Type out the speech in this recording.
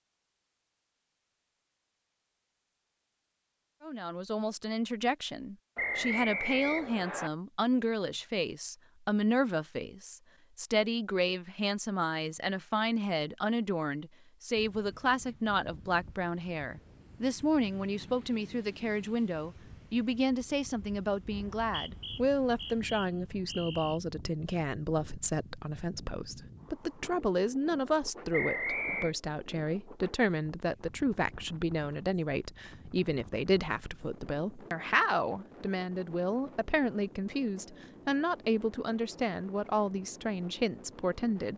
Pronoun was almost an interjection. She had a pale, handsome, ungirlish face, a Minerva face, steady, grave, handsome eyes, and a fine head unadorned, save with a classic knot of black-brown hair. This morning, when you spoke to me through the carriage window, you began to say something about being glad. Will left them shying a few snowballs at a tin can Bluff had set on a fence post. But the trouble is, none of us threw it, burst out Jerry, determined that the true facts should be known at any rate, even if they did have to foot the bill. How? Demanded Will, apparently confused, and not able to understand what all these strange hints portended.